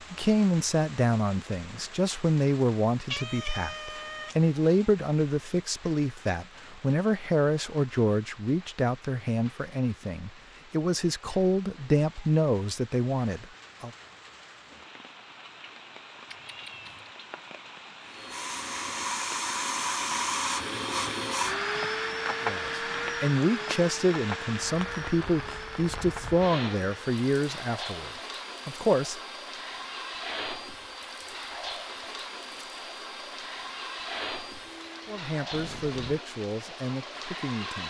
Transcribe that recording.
He came and sat down on things just when they were wanted to be packed, and he labored under the fixed belief that, whenever Harris or George reached out their hand for anything, it was his cold, damp nose that they wanted. And weak-chested and consumptive people used to throng there for years afterward. Of course, hampers for the victuals and the cooking utensils.